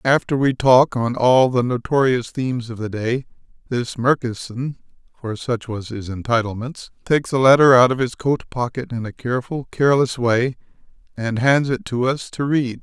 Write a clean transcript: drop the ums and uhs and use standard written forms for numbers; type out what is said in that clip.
After we talk on all the notorious themes of the day, this Murchison, for such was his entitlements, takes a letter out of his coat pocket in a careful, careless way and hands it to us to read.